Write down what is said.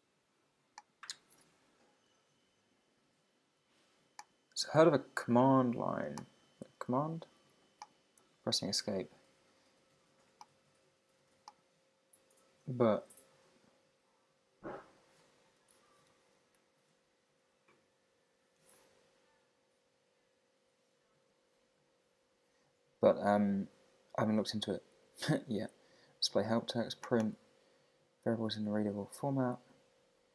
So I heard of a command line. Command? Pressing escape. But I haven't looked into it yet. Display help text, print, variables in a readable format.